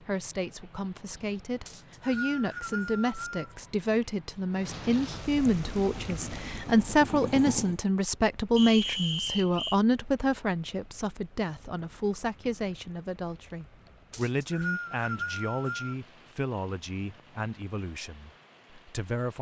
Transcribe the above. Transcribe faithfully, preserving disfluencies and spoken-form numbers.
Her estates were confiscated, her eunuchs and domestics devoted to the most inhuman tortures, and several innocent and respectable matrons, who were honoured with her friendship, suffered death on a false accusation of adultery. Religion and geology, philology and evolution. To verify